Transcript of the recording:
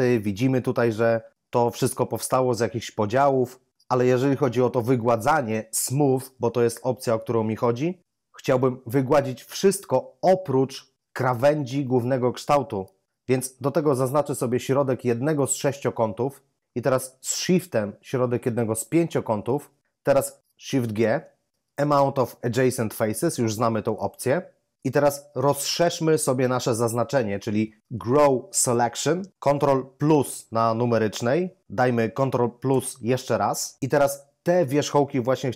Widzimy tutaj, że to wszystko powstało z jakichś podziałów, ale jeżeli chodzi o to wygładzanie, smooth, bo to jest opcja, o którą mi chodzi, chciałbym wygładzić wszystko oprócz krawędzi głównego kształtu. Więc do tego zaznaczę sobie środek jednego z 6 kątów i teraz z Shiftem środek jednego z 5 kątów. Teraz Shift G, Amount of Adjacent Faces, już znamy tą opcję. I teraz rozszerzmy sobie nasze zaznaczenie, czyli Grow Selection, Ctrl plus na numerycznej, dajmy Ctrl plus jeszcze raz. I teraz te wierzchołki właśnie